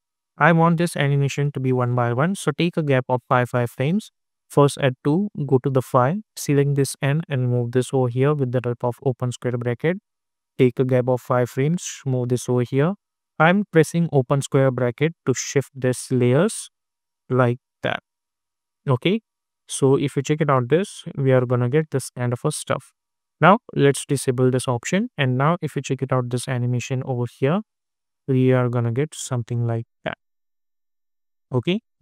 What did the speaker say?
I want this animation to be one by one, so take a gap of 5 frames. First add 2, go to the file, select this end and move this over here with the help of open square bracket. Take a gap of 5 frames, move this over here. I'm pressing open square bracket to shift this layers like that. Okay, so if you check it out this, we are gonna get this kind of a stuff. Now let's disable this option, and now if you check it out this animation over here, we are gonna get something like that. Okay,